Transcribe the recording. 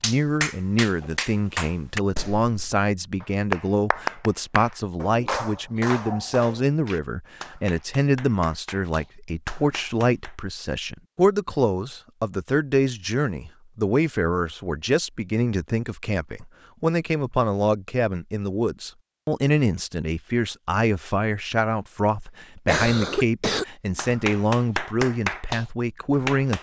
Nearer and nearer the thing came, till its long sides began to glow with spots of light which mirrored themselves in the river, and attended the monster like a torchlight procession. Toward the close of the third day's journey, the wayfarers were just beginning to think of camping, when they came upon a log cabin in the woods. In an instant a fierce eye of fire shot out froth behind the cape and sent a long, brilliant pathway quivering